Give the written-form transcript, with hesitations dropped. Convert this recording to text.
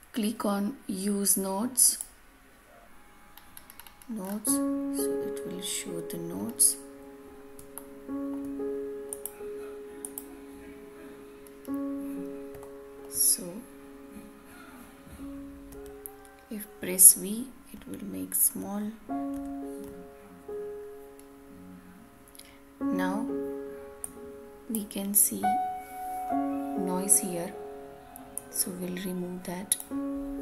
click on use notes. So it will show the notes. So if press V, it will make small. Now we can see noise here, so we'll remove that.